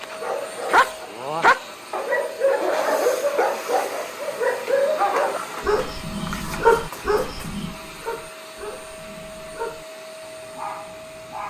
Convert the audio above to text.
(no speech)